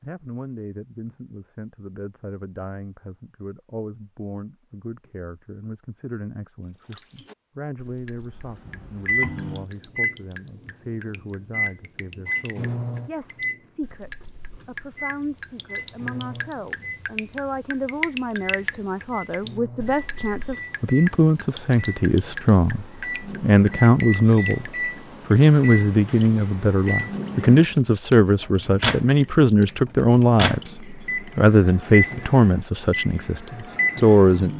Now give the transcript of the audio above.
It happened one day that Vincent was sent to the bedside of a dying peasant who had always borne a good character and was considered an excellent Christian. Gradually they were softened, and would listen while he spoke to them of the Saviour who had died to save their souls. Yes, secret. A profound secret among ourselves, until I can divulge my marriage to my father with the best chance of... The influence of sanctity is strong, and the Count was noble. For him it was the beginning of a better life. The conditions of service were such that many prisoners took their own lives, rather than face the torments of such an existence. Sores and